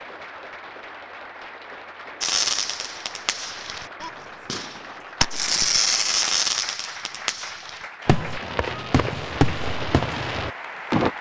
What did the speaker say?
(no speech)